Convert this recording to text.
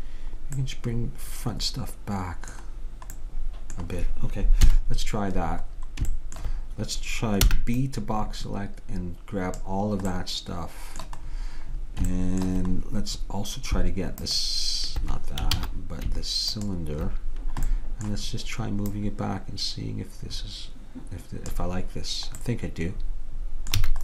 You can just bring front stuff back a bit. Okay, let's try that. Let's try B to box select and grab all of that stuff. And let's also try to get this, not that, but this cylinder. And let's just try moving it back and seeing if this is, if I like this. I think I do.